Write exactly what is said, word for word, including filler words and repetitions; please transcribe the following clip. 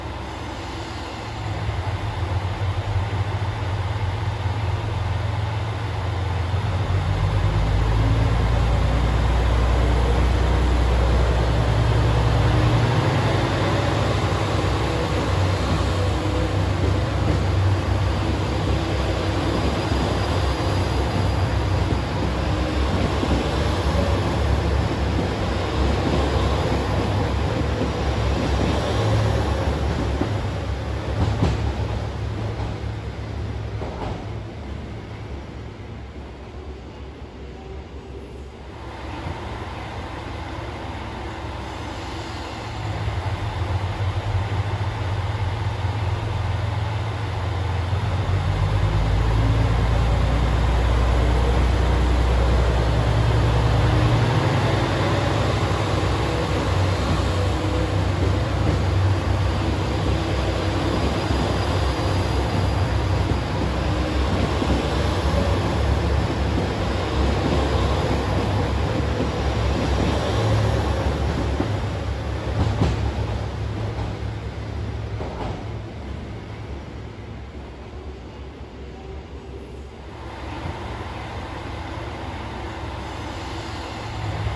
(no speech)